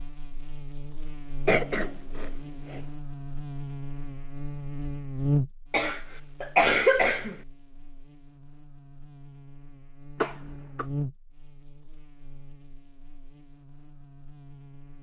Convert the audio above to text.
(no speech)